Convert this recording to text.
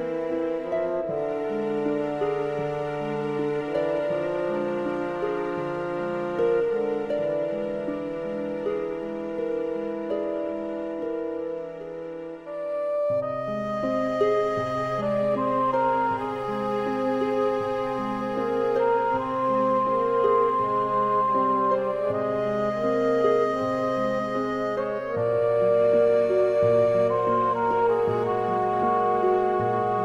(no speech)